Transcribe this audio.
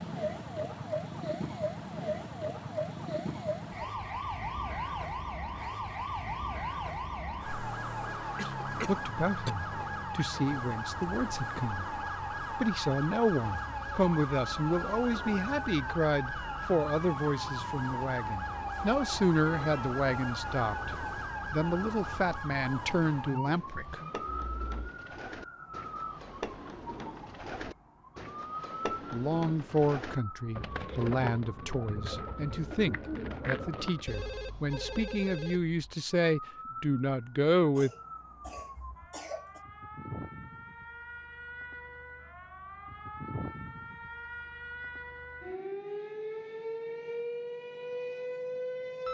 Looked about him to see whence the words had come, but he saw no one. "Come with us, and we'll always be happy," cried 4 other voices from the wagon. No sooner had the wagon stopped than the little fat man turned to Lamprick. Long for country, the land of toys, and to think that the teacher, when speaking of you, used to say, "Do not go with..."